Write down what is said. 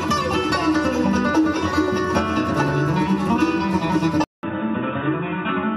(no speech)